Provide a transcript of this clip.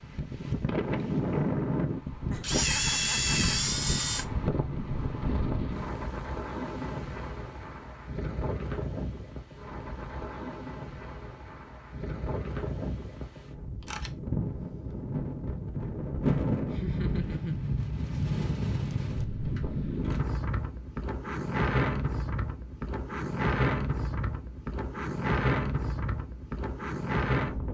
(no speech)